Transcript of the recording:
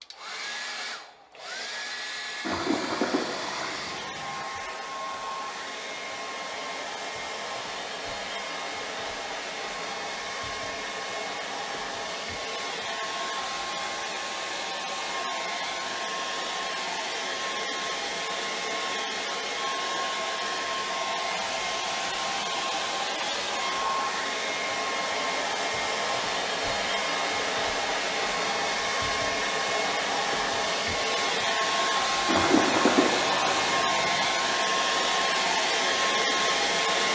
(no speech)